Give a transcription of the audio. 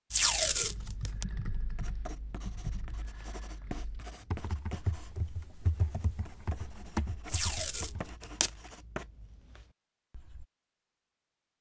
(no speech)